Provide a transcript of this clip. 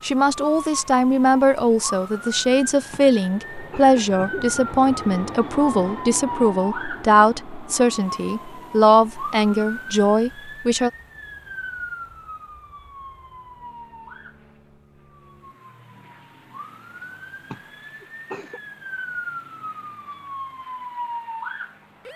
She must all this time remember also that the shades of feeling, pleasure, disappointment, approval, disapproval, doubt, certainty, love, anger, joy, which are